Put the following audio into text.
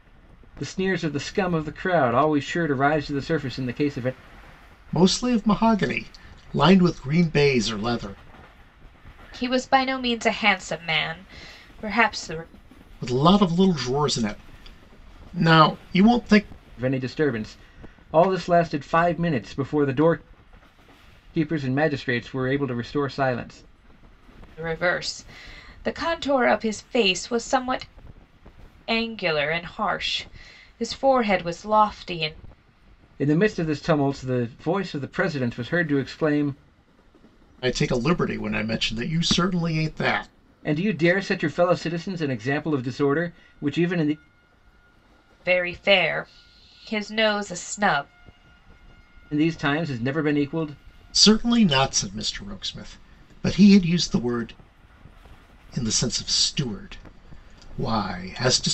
The sneers of the scum of the crowd, always sure to rise to the surface in the case of it. Mostly of mahogany, lined with green baize or leather. He was by no means a handsome man. Perhaps with a lot of little drawers in it. Now, you won't think of any disturbance. All this lasted 5 minutes before the doorkeepers and magistrates were able to restore silence. The reverse. The contour of his face was somewhat angular and harsh. His forehead was lofty and... In the midst of this tumult, the voice of the president was heard to exclaim, "I take a liberty when I mention that you certainly ain't that. And do you dare set your fellow citizens an example of disorder, which even in the..." Very fair. His nose a snub. In these times has never been equaled? Certainly not, said Mr. Rokesmith. But he had used the word in the sense of steward. Why, as to